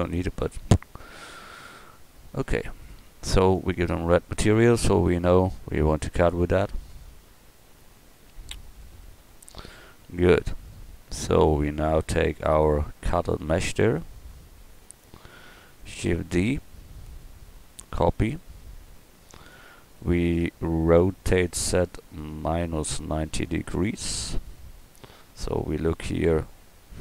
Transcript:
don't need it, but okay. So we give them red material, so we know we want to cut with that. Good. So we now take our cutted mesh there, Shift D, copy. We rotate set -90 degrees. So we look here